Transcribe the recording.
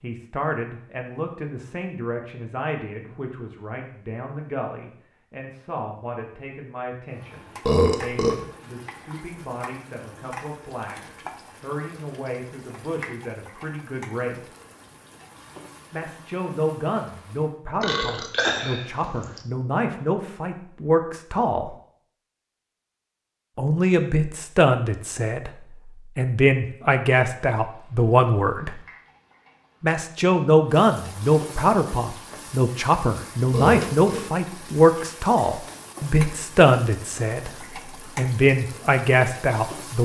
He started and looked in the same direction as I did, which was right down the gully, and saw what had taken my attention. David, the stooping bodies of a couple of blacks, hurrying away through the bushes at a pretty good rate. Master Joe, no gun, no powder puff, no chopper, no knife, no fight works tall. Only a bit stunned, it said, and then I gasped out the one word. Master Joe, no gun, no powder puff, no chopper, no knife, no fight works tall. A bit stunned, it said, and then I gasped out the